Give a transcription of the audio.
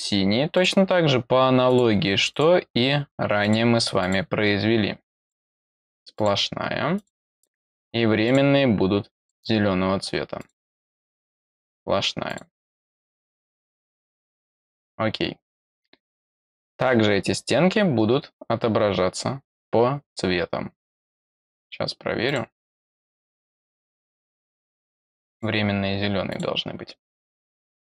синие точно так же по аналогии, что и ранее мы с вами произвели. Сплошная. И временные будут зеленого цвета. Сплошная. Окей. Также эти стенки будут отображаться по цветам. Сейчас проверю. Временные зеленые должны быть.